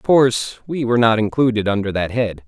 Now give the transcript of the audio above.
Of course, we were not included under that head.